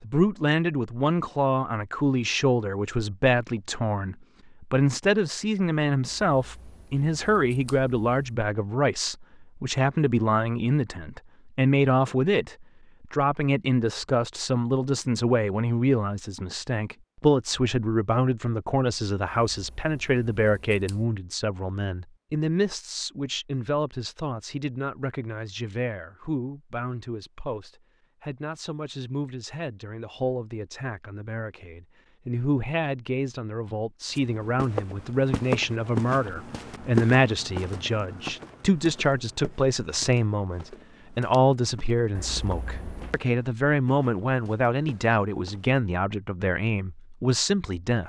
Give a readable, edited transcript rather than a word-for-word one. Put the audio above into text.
The brute landed with one claw on a coolie's shoulder, which was badly torn. But instead of seizing the man himself, in his hurry he grabbed a large bag of rice, which happened to be lying in the tent, and made off with it, dropping it in disgust some little distance away when he realized his mistake. Bullets which had rebounded from the cornices of the houses penetrated the barricade and wounded several men. In the mists which enveloped his thoughts, he did not recognize Javert, who, bound to his post, had not so much as moved his head during the whole of the attack on the barricade, and who had gazed on the revolt seething around him with the resignation of a martyr and the majesty of a judge. 2 discharges took place at the same moment, and all disappeared in smoke. The barricade, at the very moment when, without any doubt, it was again the object of their aim, was simply death.